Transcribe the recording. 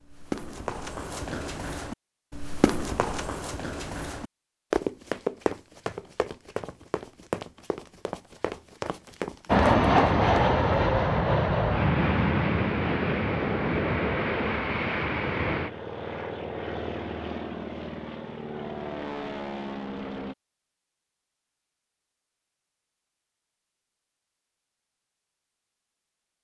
(no speech)